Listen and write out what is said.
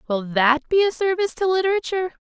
Will that be a service to literature?